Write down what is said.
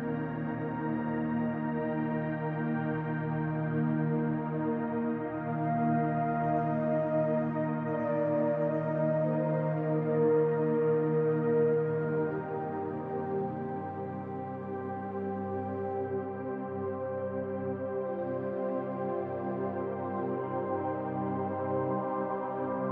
(no speech)